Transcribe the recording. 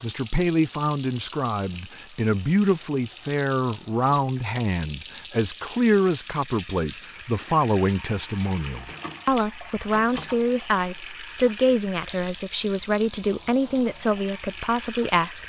Mr. Paley found inscribed in a beautifully fair round hand, as clear as copperplate, the following testimonial. Ella, with round, serious eyes, stood gazing at her as if she was ready to do anything that Sylvia could possibly ask.